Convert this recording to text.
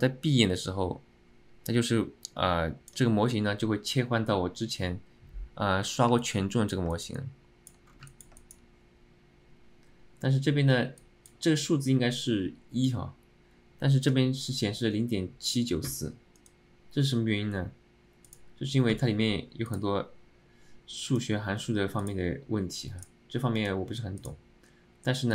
在闭眼的时候，它就是这个模型呢就会切换到我之前刷过权重的这个模型。但是这边呢，这个数字应该是1哈，但是这边是显示 0.794， 这是什么原因呢？就是因为它里面有很多数学函数的方面的问题哈，这方面我不是很懂，但是呢